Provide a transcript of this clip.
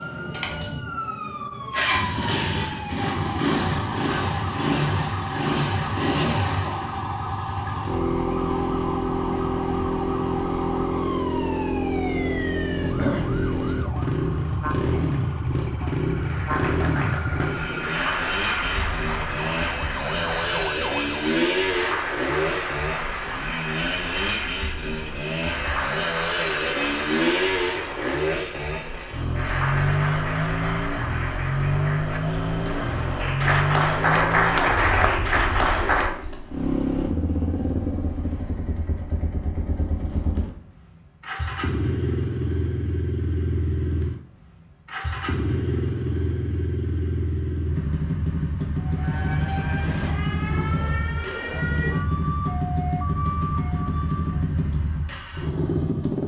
(no speech)